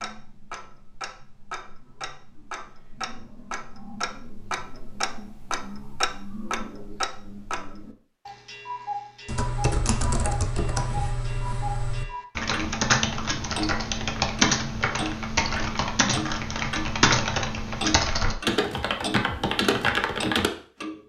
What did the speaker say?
(no speech)